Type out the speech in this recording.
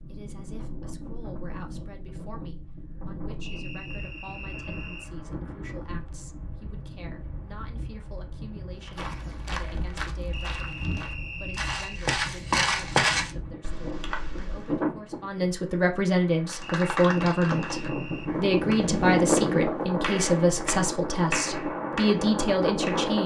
It is as if a scroll were outspread before me, on which is a record of all my tendencies and crucial acts. He would care, not in fearful accumulation of credit against the day of reckoning, but in surrender to the general of their store, and open correspondence with the representatives of a foreign government. They agreed to buy the secret in case of a successful test, be a detailed interchange